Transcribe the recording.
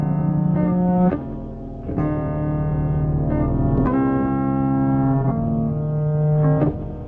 (no speech)